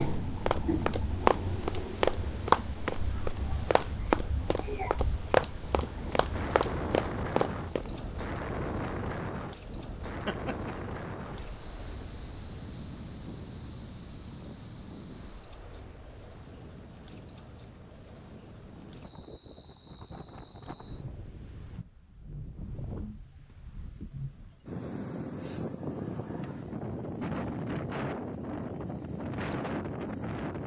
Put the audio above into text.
(no speech)